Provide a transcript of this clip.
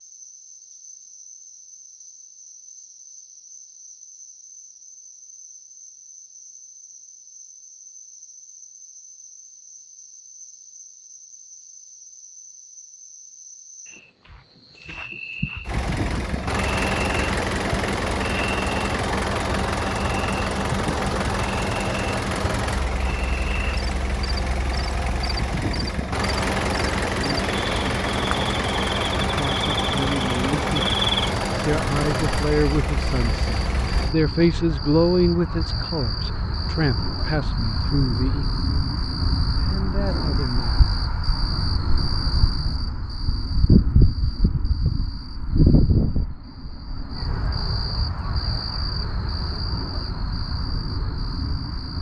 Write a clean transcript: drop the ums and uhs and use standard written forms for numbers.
Their eyes aflare with the sunset, their faces glowing with its colors, trampling past me through the evening. And that other man.